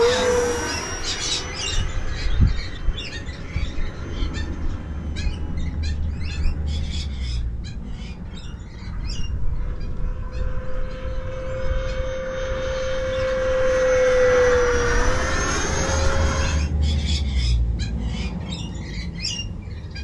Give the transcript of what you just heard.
(no speech)